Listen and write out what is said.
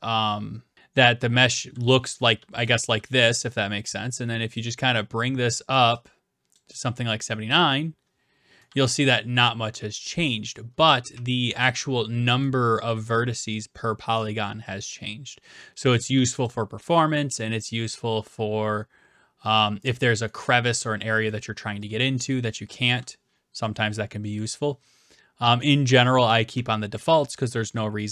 that the mesh looks like, I guess, like this, if that makes sense. And then if you just kind of bring this up to something like 79, you'll see that not much has changed, but the actual number of vertices per polygon has changed. So it's useful for performance, and it's useful for if there's a crevice or an area that you're trying to get into that you can't. Sometimes that can be useful. In general, I keep on the defaults because there's no reason